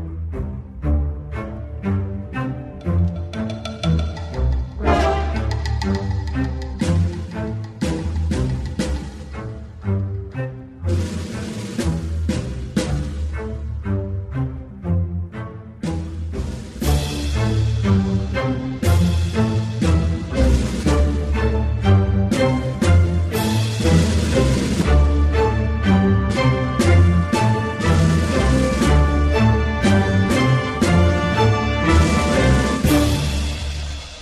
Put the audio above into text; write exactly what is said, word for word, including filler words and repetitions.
(no speech)